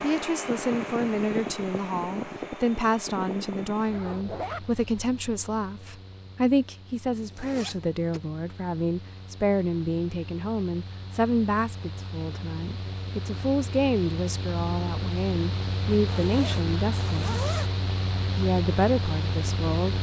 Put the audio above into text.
Beatrice listened for a minute or two in the hall, then passed on into the drawing room with a contemptuous laugh. "I think he says his prayers to the dear Lord for having spared him being taken home in 7 baskets full tonight. It's a fool's game to risk her all that way and leave the nation desolate. He had the better part of this world